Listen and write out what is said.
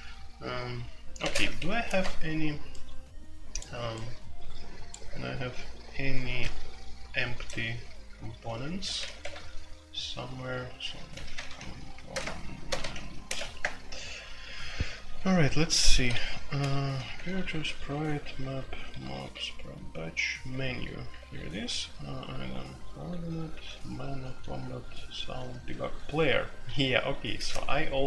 Okay, do I have any empty components somewhere? Alright, let's see. Character sprite map sprite batch menu. Here it is. Item coordinate, mana combat sound debug player. Yeah, okay, so I